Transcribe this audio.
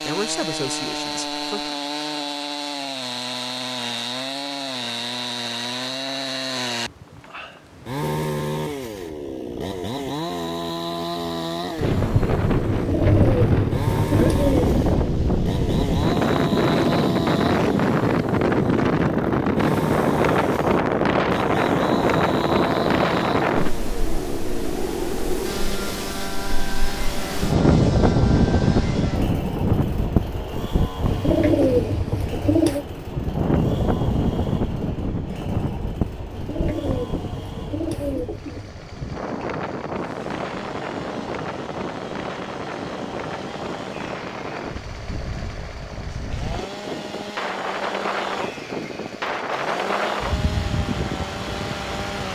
And we're sub-associations.